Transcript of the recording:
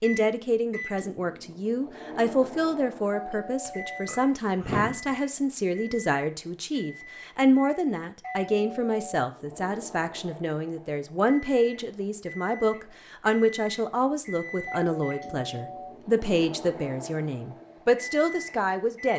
In dedicating the present work to you, I fulfil therefore a purpose which for some time past I have sincerely desired to achieve, and more than that, I gain for myself the satisfaction of knowing that there is one page at least of my book on which I shall always look with unalloyed pleasure, the page that bears your name." But still the sky was dead.